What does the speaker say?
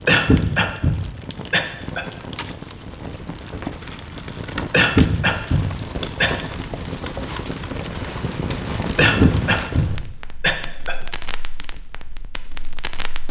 (no speech)